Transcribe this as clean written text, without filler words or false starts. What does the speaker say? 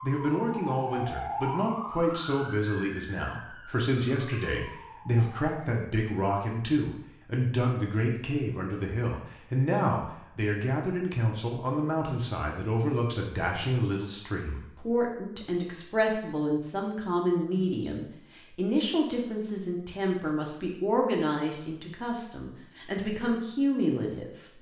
They have been working all winter, but not quite so busily as now, for since yesterday they have cracked that big rock in two, and dug the great cave under the hill, and now they are gathered in council on the mountain side that overlooks a dashing little stream. Important and expressible in some common medium, initial differences in temper must be organized into custom, and become cumulative.